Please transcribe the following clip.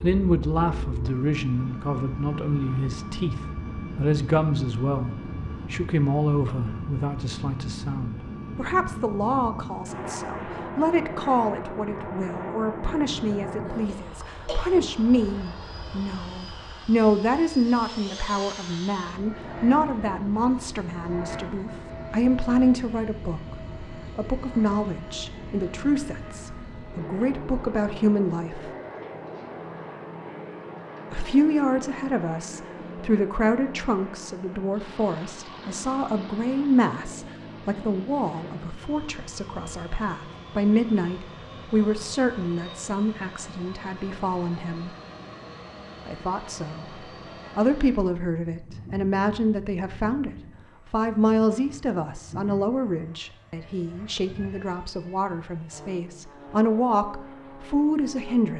Lin would laugh of derision and covered not only his teeth, but his gums as well, shook him all over without the slightest sound. Perhaps the law calls it so. Let it call it what it will, or punish me as it pleases. Punish me? No, that is not in the power of man, not of that monster man, Mr. Booth. I am planning to write a book of knowledge, in the true sense, a great book about human life. A few yards ahead of us, through the crowded trunks of the dwarf forest, I saw a gray mass, like the wall of a fortress across our path. By midnight, we were certain that some accident had befallen him. I thought so. Other people have heard of it, and imagined that they have found it, 5 miles east of us, on a lower ridge, said he, shaking the drops of water from his face. On a walk, food is a hindrance.